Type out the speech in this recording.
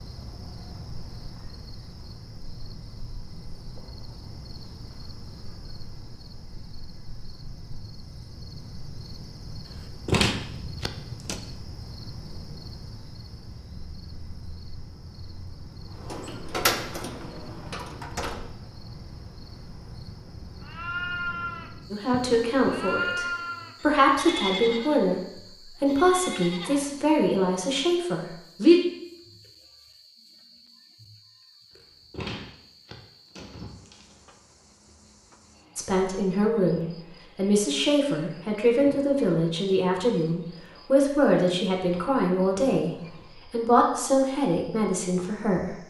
How to account for it. Perhaps it had been Horner, and possibly this very Eliza Schaefer. Spent in her room, and Mrs. Schaefer had driven to the village in the afternoon with word that she had been crying all day, and bought some headache medicine for her.